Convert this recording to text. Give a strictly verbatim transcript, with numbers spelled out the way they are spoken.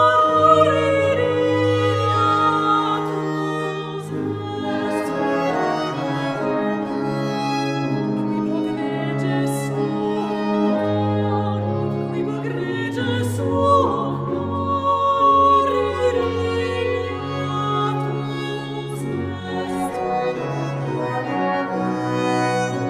(no speech)